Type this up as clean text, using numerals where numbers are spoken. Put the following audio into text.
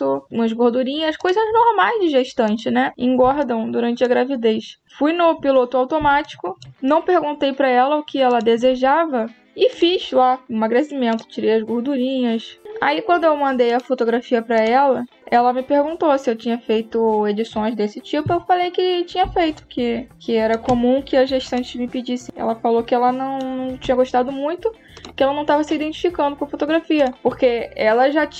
parto, umas gordurinhas, coisas normais de gestante, né? Engordam durante a gravidez. Fui no piloto automático, não perguntei pra ela o que ela desejava e fiz lá emagrecimento, tirei as gordurinhas. Aí quando eu mandei a fotografia pra ela, ela me perguntou se eu tinha feito edições desse tipo. Eu falei que tinha feito, que era comum que a gestante me pedisse. Ela falou que ela não tinha gostado muito, que ela não estava se identificando com a fotografia, porque ela já